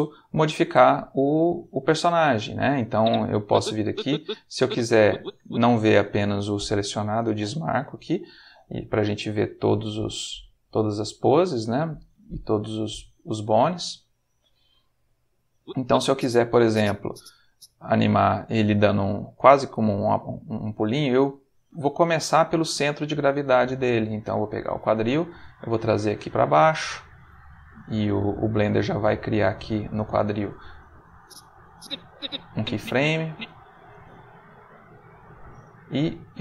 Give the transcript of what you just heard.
modificar o personagem, né? Então eu posso vir aqui, se eu quiser não ver apenas o selecionado, eu desmarco aqui, para a gente ver todas as poses, né? E todos os bones. Então se eu quiser, por exemplo, animar ele dando quase como um pulinho, eu vou começar pelo centro de gravidade dele. Então eu vou pegar o quadril, eu vou trazer aqui para baixo, e o Blender já vai criar aqui no quadril um keyframe. E